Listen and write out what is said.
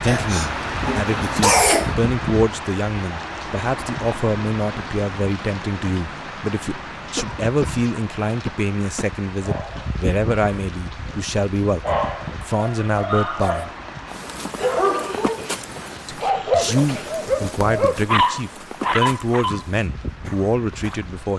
Gentlemen, added the chief, turning towards the young man, perhaps the offer may not appear very tempting to you, but if you should ever feel inclined to pay me a second visit, wherever I may be, you shall be welcome. Franz and Albert bowed. You? Inquired the brigand chief, turning towards his men, who all retreated before